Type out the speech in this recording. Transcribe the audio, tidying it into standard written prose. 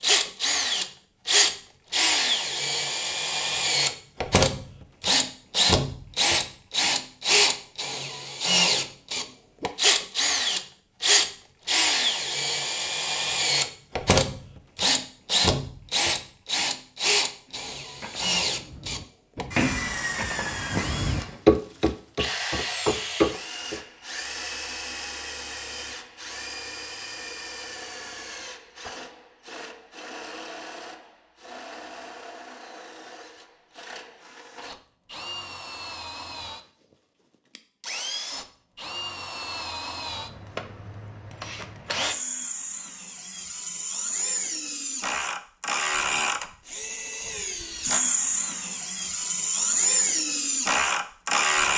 (no speech)